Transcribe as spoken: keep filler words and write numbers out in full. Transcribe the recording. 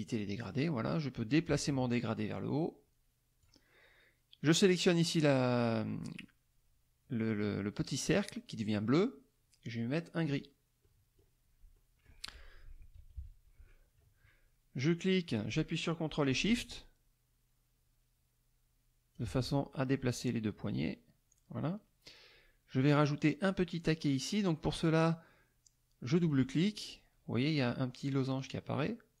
les dégradés, voilà, je peux déplacer mon dégradé vers le haut. Je sélectionne ici la, le, le, le petit cercle qui devient bleu, et je vais mettre un gris. Je clique, j'appuie sur contrôle et shift, de façon à déplacer les deux poignées, voilà. Je vais rajouter un petit taquet ici, donc pour cela, je double-clique, vous voyez, il y a un petit losange qui apparaît.